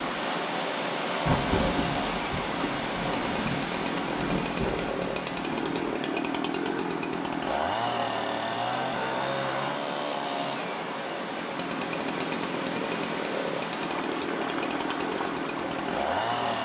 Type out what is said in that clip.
(no speech)